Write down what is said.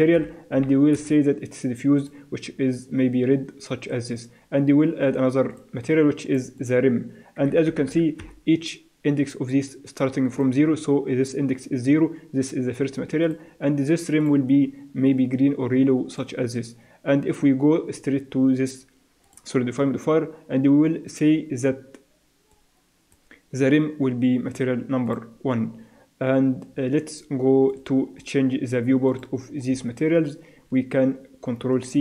material, and you will say that it's diffused, which is maybe red, such as this, and you will add another material which is the rim. And as you can see, each index of this starting from 0, so this index is 0, this is the first material, and this rim will be maybe green or yellow, such as this. And if we go straight to this solidify modifier, and you will say that the rim will be material number 1. And let's go to change the viewport of these materials. We can Ctrl C